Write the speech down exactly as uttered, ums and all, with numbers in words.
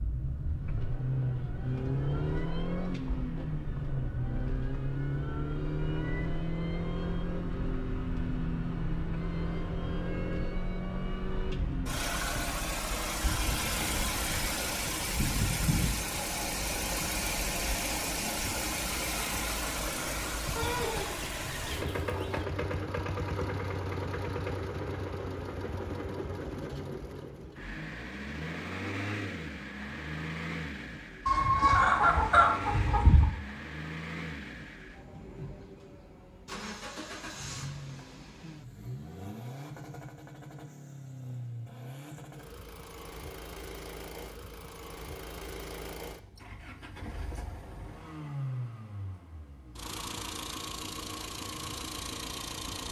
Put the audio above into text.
(no speech)